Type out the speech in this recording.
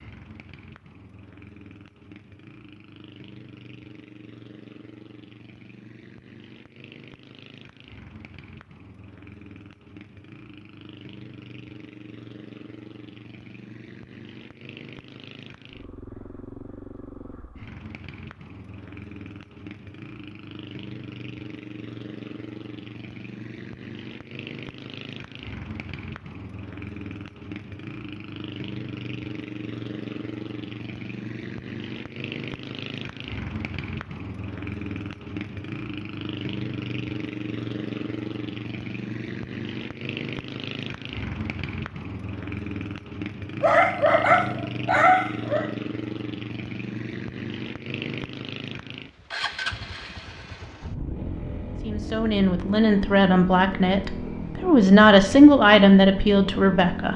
Sewn in with linen thread on black net, there was not a single item that appealed to Rebecca.